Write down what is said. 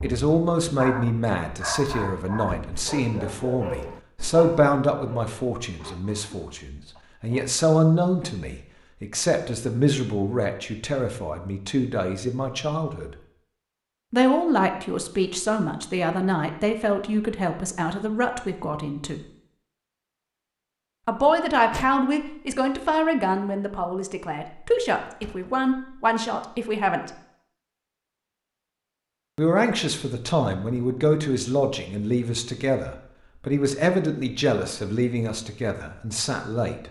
It has almost made me mad to sit here of a night and see him before me, so bound up with my fortunes and misfortunes, and yet so unknown to me, except as the miserable wretch who terrified me 2 days in my childhood. They all liked your speech so much the other night they felt you could help us out of the rut we've got into. A boy that I've palled with is going to fire a gun when the poll is declared. 2 shots if we've won, 1 shot if we haven't. We were anxious for the time when he would go to his lodging and leave us together, but he was evidently jealous of leaving us together and sat late.